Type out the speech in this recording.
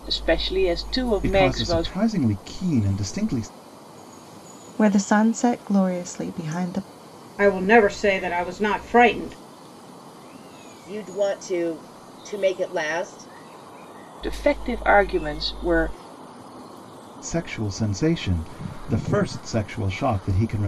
especially as two of Meg's most surprisingly keen and distinctly. Where the sun set gloriously behind the. I will never say that I was not frightened. You'd want to make it last. Defective arguments were. Sexual sensation, the first sexual shock that he can